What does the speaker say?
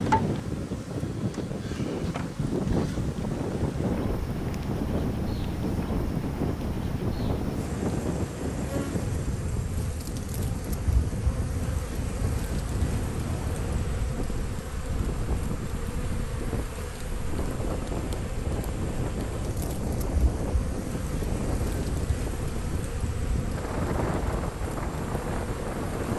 (no speech)